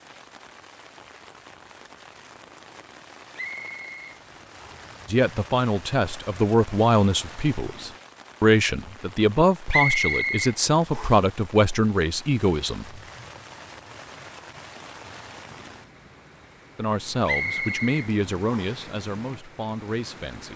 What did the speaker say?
Yet the final test of the worthwhileness of peoples is that the above postulate is itself a product of Western race egoism in ourselves, which may be as erroneous as our most fond race fancies.